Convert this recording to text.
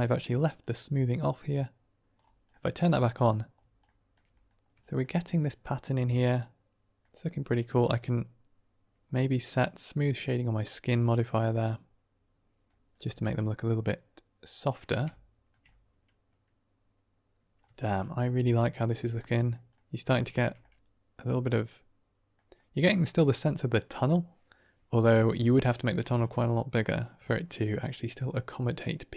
I've actually left the smoothing off here. If I turn that back on, so we're getting this pattern in here. It's looking pretty cool. I can maybe set smooth shading on my skin modifier there, just to make them look a little bit softer. Damn, I really like how this is looking. You're starting to get a little bit of... You're getting still the sense of the tunnel, although you would have to make the tunnel quite a lot bigger for it to actually still accommodate